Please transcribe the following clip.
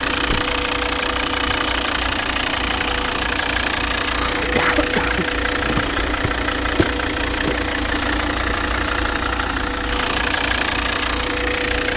(no speech)